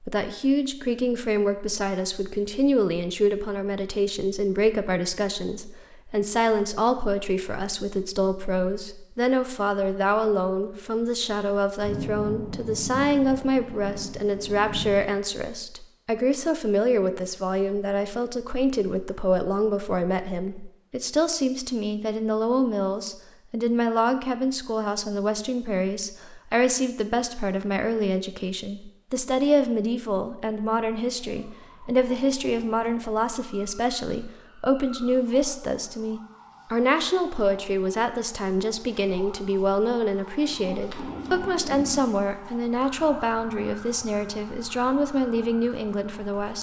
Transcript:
but that huge creaking framework beside us would continually intrude upon our meditations and break up our discussions, and silence all poetry for us with its dull prose. Then, O Father, thou alone, from the shadow of thy throne, to the sighing of my breast and its rapture answerest. I grew so familiar with this volume that I felt acquainted with the poet long before I met him. It still seems to me that in the Lowell mills, and in my log cabin schoolhouse on the western prairies, I received the best part of my early education. The study of medieval and modern history, and of the history of modern philosophy especially, opened new vistas to me. Our national poetry was at this time just beginning to be well known and appreciated. The book must end somewhere, and the natural boundary of this narrative is drawn with my leaving New England for the West.